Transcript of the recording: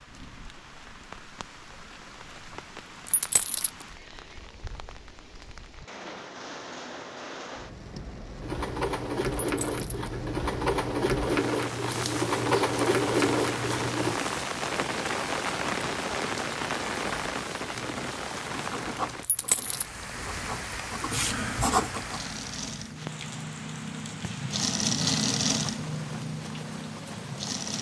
(no speech)